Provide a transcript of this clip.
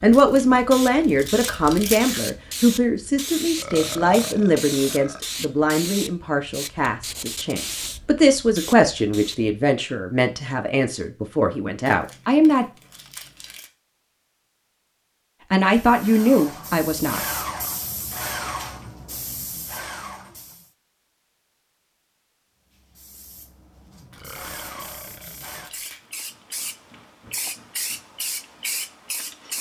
And what was Michael Lanyard but a common gambler who persistently staked life and liberty against the blindly impartial cast of chance? But this was a question which the adventurer meant to have answered before he went out. I am not. And I thought you knew I was not.